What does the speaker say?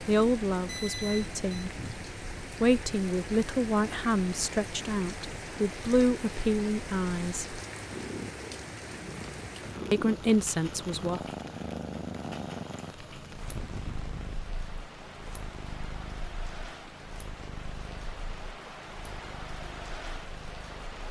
The old love was waiting with little white hands stretched out, with blue appealing eyes. Fragrant incense was wafted.